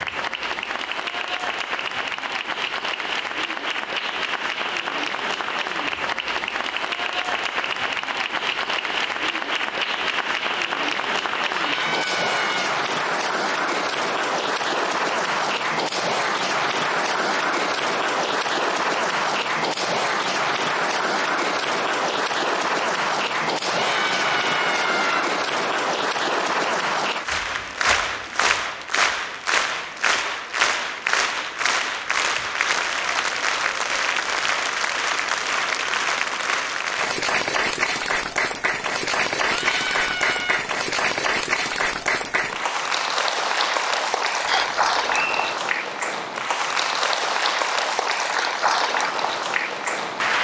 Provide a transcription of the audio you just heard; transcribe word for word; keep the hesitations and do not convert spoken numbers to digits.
(no speech)